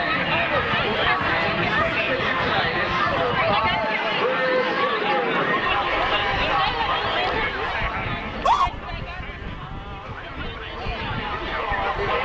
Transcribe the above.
(no speech)